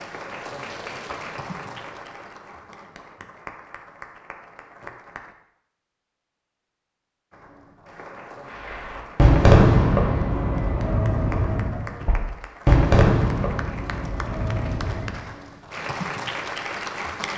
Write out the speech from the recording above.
(no speech)